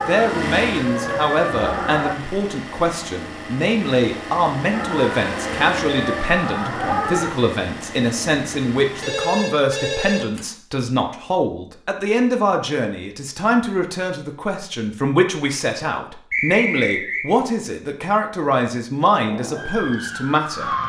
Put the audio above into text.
There remains, however, an important question, namely, are mental events causally dependent upon physical events in a sense in which the converse dependence does not hold? At the end of our journey, it is time to return to the question from which we set out, namely, what is it that characterizes mind as opposed to matter?